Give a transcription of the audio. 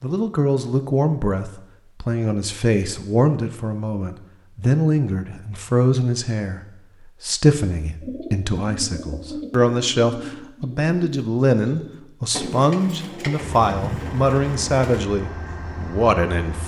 The little girl's lukewarm breath, playing on his face, warmed it for a moment, then lingered and froze in his hair, stiffening it into icicles. On the shelf, a bandage of linen, a sponge, and a file, muttering savagely, "What an